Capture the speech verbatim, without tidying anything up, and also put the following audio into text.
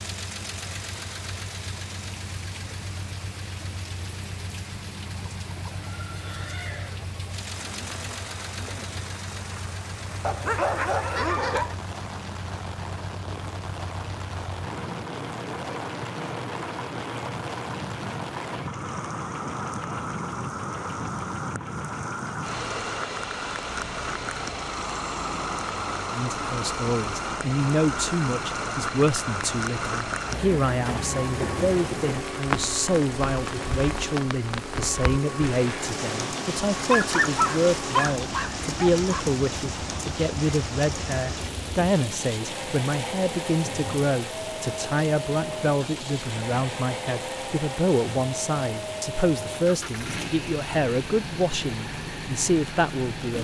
Stories, and you know too much is worse than too little. Here I am saying the very thing I was so riled with Rachel Lynde for saying at the aid today, but I thought it was worthwhile to be a little wicked to get rid of red hair. Diana says when my hair begins to grow, to tie a black velvet ribbon around my head with a bow at one side. Suppose the first thing is to give your hair a good washing and see if that will do it.